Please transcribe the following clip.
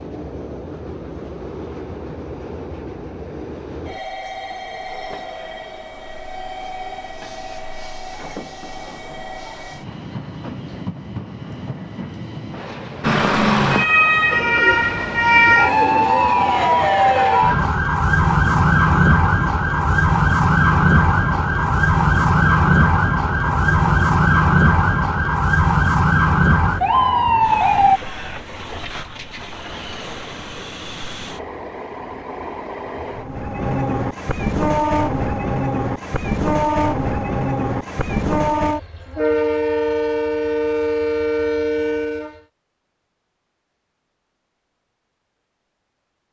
(no speech)